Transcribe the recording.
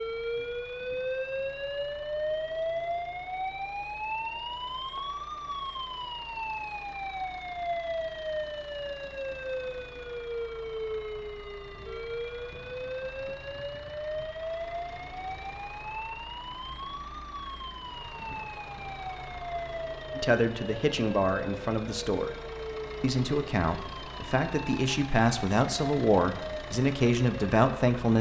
Tethered to the hitching bar in front of the store. Takes into account the fact that the issue passed without civil war is an occasion of devout thankfulness